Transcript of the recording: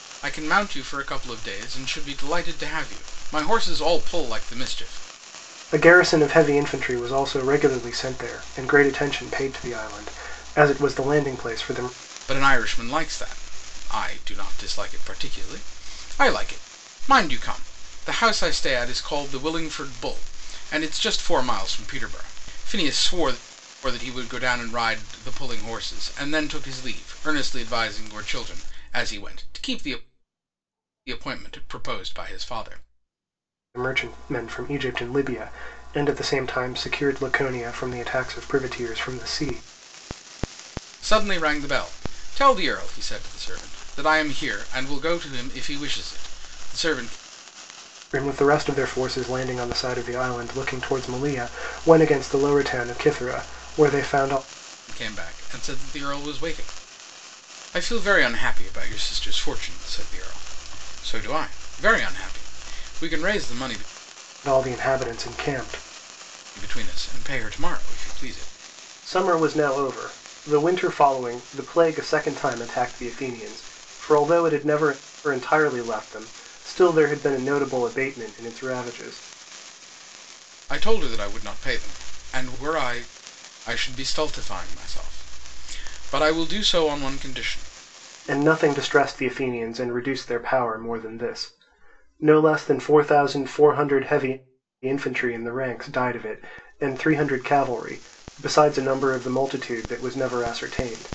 I can mount you for a couple of days, and should be delighted to have you. My horses all pull like the mischief." A garrison of heavy infantry was also regularly sent there, and great attention paid to the island, as it was the landing place for them. But an Irishman likes that. I do not dislike it particularly. I like it. Mind you come. The house I stay at is called the Willingford Bull, and it's just 4 miles from Peterborough." Phineas swore that he would go down and ride the pulling horses, and then took his leave, earnestly advising Lord Chiltern, as he went, to keep the appointment proposed by his father. The merchantmen from Egypt and Libya, and at the same time secured Laconia from the attacks of privateers from the sea. Suddenly rang the bell. "Tell the Earl," he said to the servant, "that I am here, and will go to him if he wishes it." The servant, and with the rest of their forces landing on the side of the island, looking towards Malea, went against the lower town of Kythera, where they found all. Came back, and said that the Earl was waiting. "I feel very unhappy about your sister's fortune," said the Earl. "So do I. Very unhappy. We can raise the money all the inhabitants encamped between us, and pay her tomorrow, if you please it." Summer was now over. The winter following, the plague a second time attacked the Athenians, for although it had never entirely left them, still there had been a notable abatement in its ravages. I told her that I would not pay them, and were I should be stultifying myself. But I will do so on one condition. And nothing distressed the Athenians and reduced their power more than this. No less than 4,400 heavy infantry in the ranks died of it, and 300 cavalry, besides a number of the multitude that was never ascertained.